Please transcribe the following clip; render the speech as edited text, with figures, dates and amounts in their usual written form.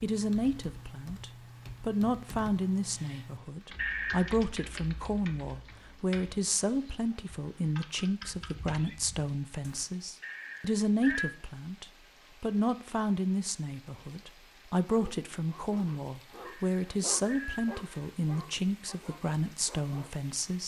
It is a native plant, but not found in this neighbourhood. I brought it from Cornwall, where it is so plentiful in the chinks of the granite stone fences. It is a native plant, but not found in this neighbourhood. I brought it from Cornwall, where it is so plentiful in the chinks of the granite stone fences.